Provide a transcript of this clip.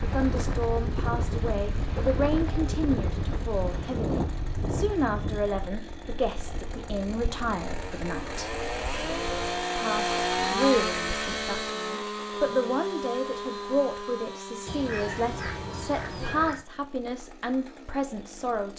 The thunderstorm passed away, but the rain continued to fall heavily. Soon after 11, the guests at the inn retired for the night. Past years since that time, but the one day that had brought with it Cecilia's letter set past happiness and present sorrow